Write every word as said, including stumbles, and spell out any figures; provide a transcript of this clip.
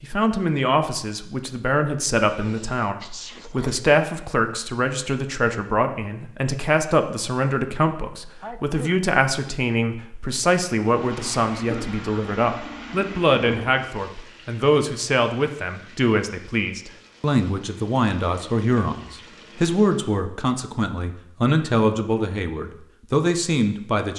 He found him in the offices which the Baron had set up in the town, with a staff of clerks to register the treasure brought in and to cast up the surrendered account books, with a view to ascertaining precisely what were the sums yet to be delivered up. Let Blood and Hagthorpe, and those who sailed with them, do as they pleased. Language of the Wyandots or Hurons. His words were, consequently, unintelligible to Hayward, though they seemed, by the